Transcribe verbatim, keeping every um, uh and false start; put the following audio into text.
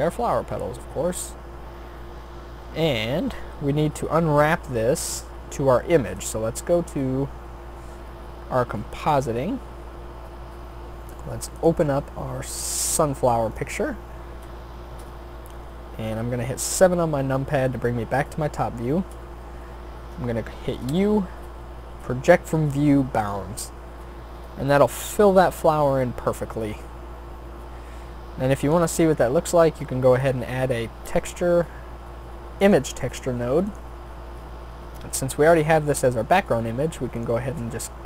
our flower petals, of course. And we need to unwrap this to our image. So let's go to our compositing. Let's open up our sunflower picture. And I'm going to hit seven on my numpad to bring me back to my top view. I'm going to hit U, project from view bounds. And that'll fill that flower in perfectly. And if you want to see what that looks like, you can go ahead and add a texture, image texture node. And since we already have this as our background image, we can go ahead and just